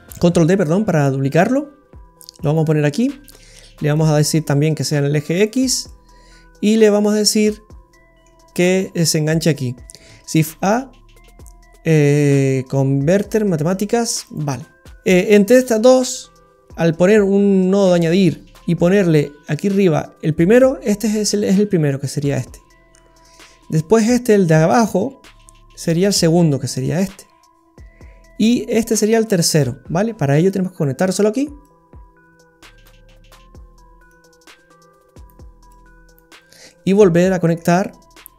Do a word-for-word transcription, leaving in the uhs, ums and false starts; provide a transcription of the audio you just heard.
control D, perdón, para duplicarlo. Lo vamos a poner aquí. Le vamos a decir también que sea en el eje X. Y le vamos a decir que se enganche aquí. Shift A. Eh, converter, matemáticas. Vale. Eh, entre estas dos, al poner un nodo de añadir y ponerle aquí arriba el primero, este es el, es el primero, que sería este. Después este, el de abajo, sería el segundo, que sería este. Y este sería el tercero, ¿vale? Para ello tenemos que conectar solo aquí. Y volver a conectar